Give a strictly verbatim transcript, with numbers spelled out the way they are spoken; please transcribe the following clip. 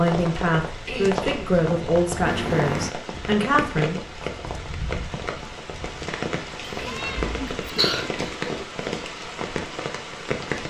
winding path through a thick grove of old Scotch firs, and Catherine,